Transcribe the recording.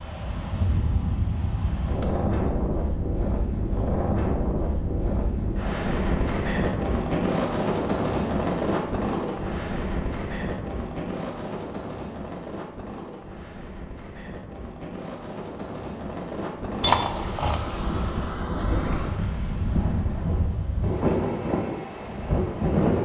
(no speech)